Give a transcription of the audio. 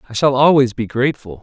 I shall always be grateful.